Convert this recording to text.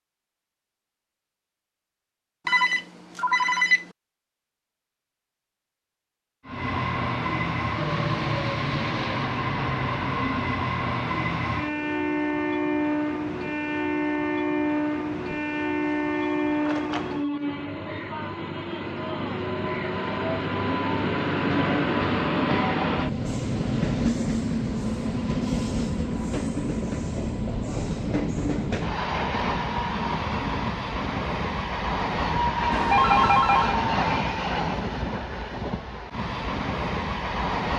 (no speech)